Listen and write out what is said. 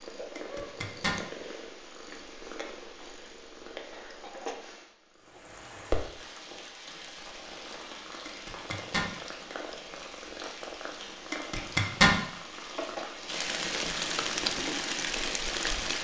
(no speech)